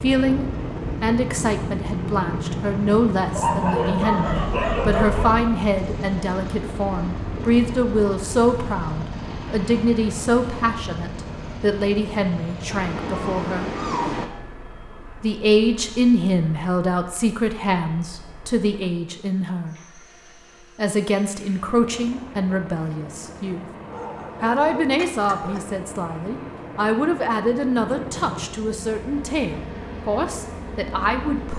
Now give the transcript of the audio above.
Feeling and excitement had blanched her no less than Lady Henry, but her fine head and delicate form breathed a will so proud, a dignity so passionate, that Lady Henry shrank before her. The age in him held out secret hands to the age in her, as against encroaching and rebellious youth. "Had I been Aesop," he said slyly, "I would have added another touch to a certain tale, horse, that I would